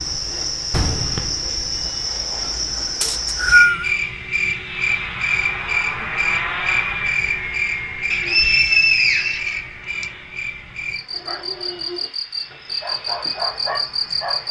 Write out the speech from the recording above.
(no speech)